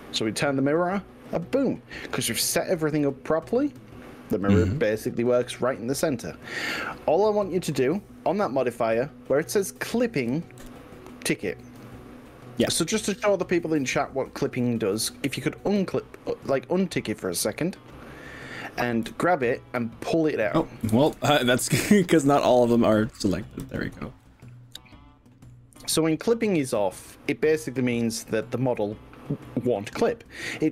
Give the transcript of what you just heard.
So we turn the mirror up, boom. Because we've set everything up properly, the mirror basically works right in the center. All I want you to do on that modifier, where it says clipping, tick it. Yeah. So just to show the people in chat what clipping does, if you could untick it for a second, and grab it and pull it out. Oh, well, that's because not all of them are selected. There we go. So when clipping is off, it basically means that the model won't clip.